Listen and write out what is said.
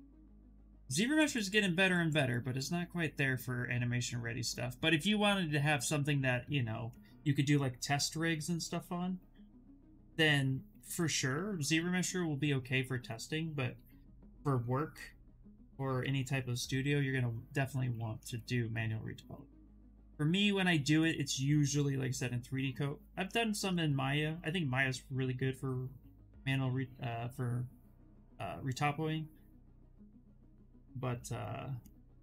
ZBrush is getting better and better, but it's not quite there for animation-ready stuff. But if you wanted to have something that, you know, you could do like test rigs and stuff on, then for sure, ZBrush will be okay for testing, but for work or any type of studio, you're going to definitely want to do manual retopology. For me, when I do it, it's usually, like I said, in 3D Coat. I've done some in Maya. I think Maya's really good for manual retopology. But